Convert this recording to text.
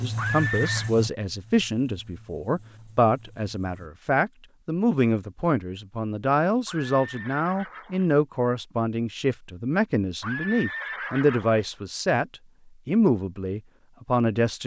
The compass was as efficient as before, but, as a matter of fact, the moving of the pointers upon the dials resulted now in no corresponding shift of the mechanism beneath, and the device was set, immovably, upon a destination